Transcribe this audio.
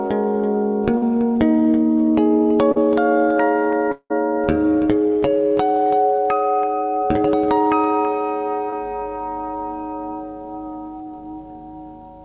(no speech)